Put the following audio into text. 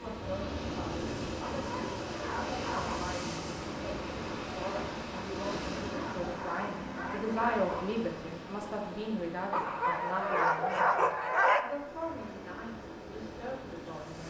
It is lie of liberty must have been regarded as natural necessity. But how can we deny the disturbed result?